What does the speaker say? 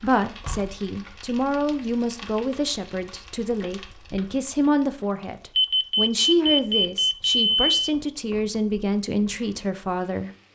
"But," said he, "tomorrow you must go with the shepherd to the lake and kiss him on the forehead." When she heard this, she burst into tears and began to entreat her father.